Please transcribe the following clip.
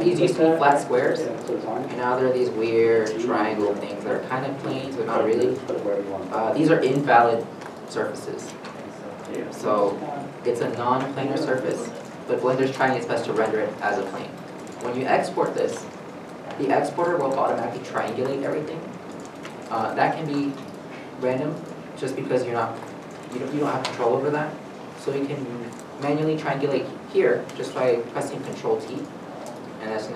These used to be flat squares, and now they're these weird triangle things that are kind of planes, but not really. These are invalid surfaces. So it's a non-planar surface, but Blender's trying its best to render it as a plane. When you export this, the exporter will automatically triangulate everything. That can be random, just because you don't have control over that. So you can manually triangulate here just by pressing Control T, and that's